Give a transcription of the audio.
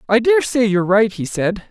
"I dare say you're right," he said.